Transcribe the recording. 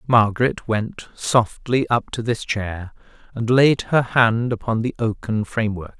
Margaret went softly up to this chair and laid her hand upon the oaken framework.